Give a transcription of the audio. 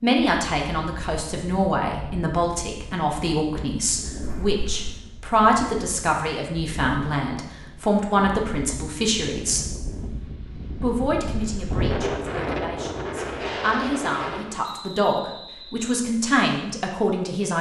Many are taken on the coast of Norway, in the Baltic and off the Orkneys, which, prior to the discovery of Newfoundland, formed one of the principal fisheries. To avoid committing a breach of the regulations, under his arm he tucked the dog, which was contained, according to his